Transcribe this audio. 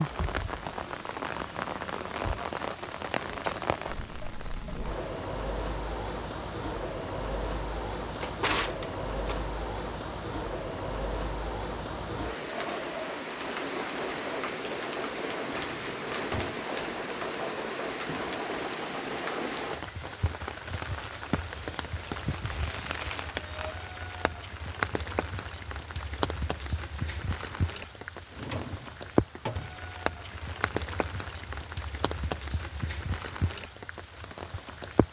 (no speech)